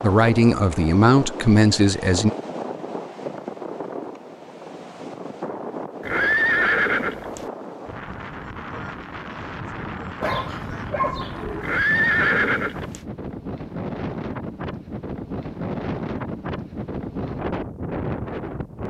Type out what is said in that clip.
The writing of the amount commences as